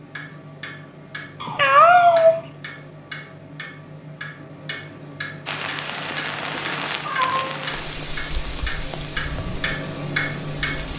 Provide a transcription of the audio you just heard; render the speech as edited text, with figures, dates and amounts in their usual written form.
(no speech)